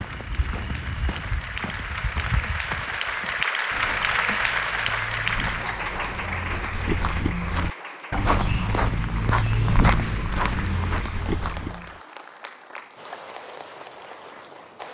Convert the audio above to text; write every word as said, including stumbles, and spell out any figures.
(no speech)